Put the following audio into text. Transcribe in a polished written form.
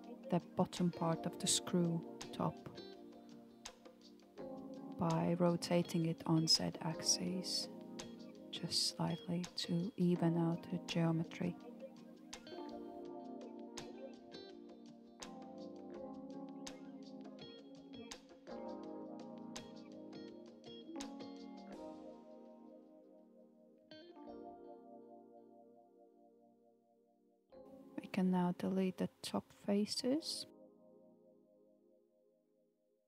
the bottom part of the screw top by rotating it on Z-axis just slightly to even out the geometry. We can now delete the top faces.